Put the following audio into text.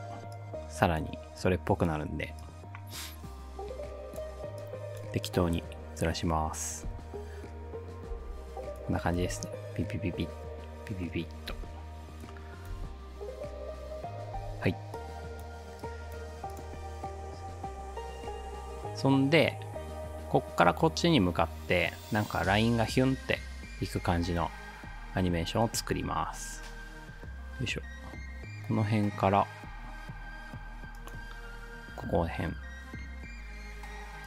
さらにそれっぽくなるんで、適当にずらします。こんな感じですね。ピピピピピピピッと。はい。そんで、こっからこっちに向かって、なんかラインがヒュンっていく感じのアニメーションを作ります。よいしょ。この辺から、ここら辺。